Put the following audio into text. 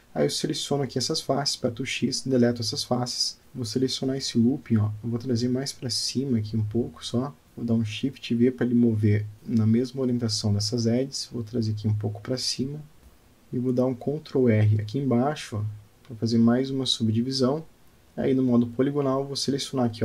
Aí eu seleciono aqui essas faces, aperto o X, deleto essas faces. Vou selecionar esse looping, ó. Eu vou trazer mais para cima aqui um pouco só. Vou dar um Shift V para ele mover na mesma orientação dessas edges. Vou trazer aqui um pouco para cima. E vou dar um Ctrl R aqui embaixo, para fazer mais uma subdivisão. Aí no modo poligonal, vou selecionar aqui, ó,